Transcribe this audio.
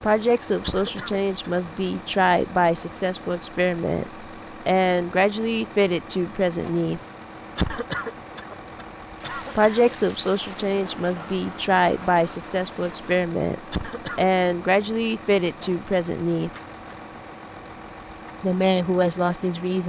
Projects of social change must be tried by successful experiment and gradually fitted to present needs. Projects of social change must be tried by successful experiment and gradually fitted to present needs. The man who has lost his reason